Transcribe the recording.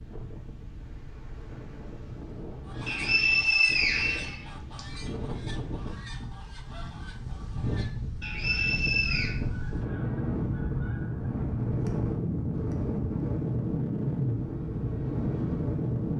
(no speech)